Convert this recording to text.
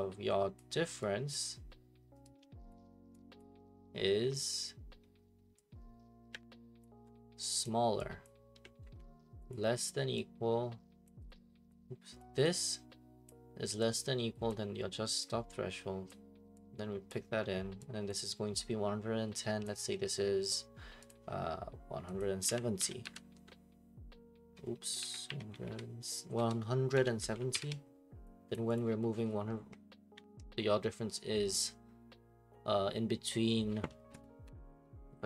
your difference is smaller, less than equal. Oops, this is less than equal than the adjust stop threshold. Then we pick that in, and then this is going to be 110. Let's say this is 170. Oops, 170. Then when we're moving the yaw difference is in between